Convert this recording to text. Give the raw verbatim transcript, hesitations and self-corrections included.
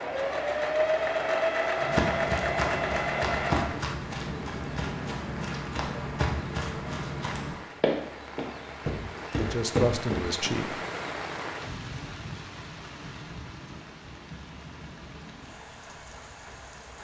Just thrust into his cheek.